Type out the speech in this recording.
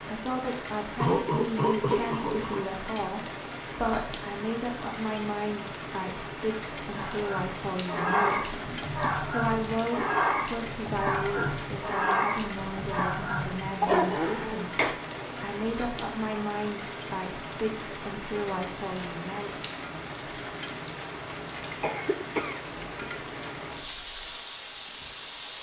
I thought that I'd practically use chance to do that all, but I made up my mind I'd stick until I fell in love. So I wrote just as I would if I hadn't known there was another man in my existence. I made up my mind I'd stick until I fell in love.